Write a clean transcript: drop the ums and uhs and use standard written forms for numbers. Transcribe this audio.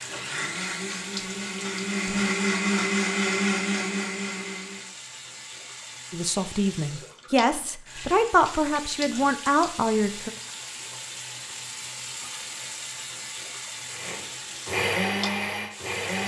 The soft evening. Yes, but I thought perhaps you had worn out all your...